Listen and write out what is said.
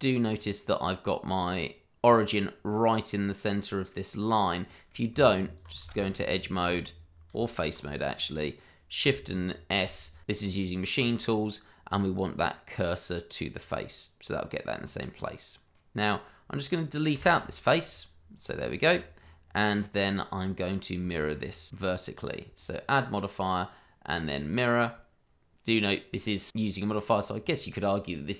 do notice that I've got my origin right in the center of this line. If you don't, just go into edge mode, or face mode actually, Shift and S, this is using machine tools, and we want that cursor to the face, so that'll get that in the same place. Now I'm just going to delete out this face, so there we go, and then I'm going to mirror this vertically. So add modifier and then mirror. Do note this is using a modifier, so I guess you could argue that this